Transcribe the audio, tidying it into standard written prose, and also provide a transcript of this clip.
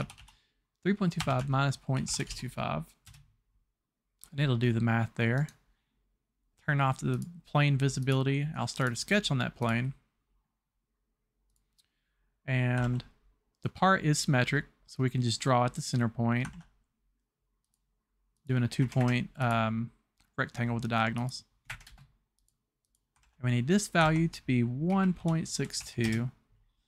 3.25 minus 0.625. And it'll do the math there. Turn off the plane visibility. I'll start a sketch on that plane. And the part is symmetric, so we can just draw at the center point, doing a 2-point rectangle with the diagonals. And we need this value to be 1.62.